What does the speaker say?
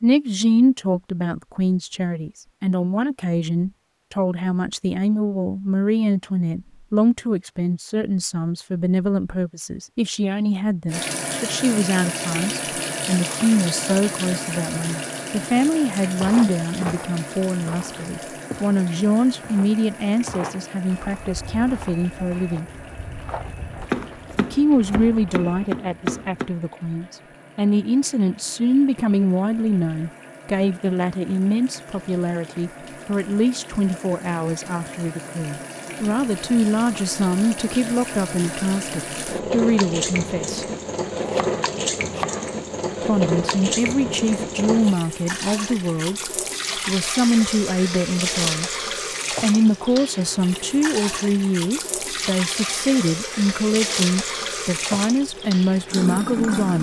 Nick Jean talked about the Queen's charities, and on one occasion told how much the amiable Marie Antoinette longed to expend certain sums for benevolent purposes if she only had them, but she was out of funds, and the King was so close about money. The family had run down and become poor and rascally, one of Jean's immediate ancestors having practiced counterfeiting for a living. The King was really delighted at this act of the Queen's, and the incident soon becoming widely known gave the latter immense popularity for at least 24 hours after it occurred. Rather too large a sum to keep locked up in a casket, the reader will confess. Correspondents in every chief jewel market of the world were summoned to abet in the play, and in the course of some 2 or 3 years they succeeded in collecting the finest and most remarkable diamonds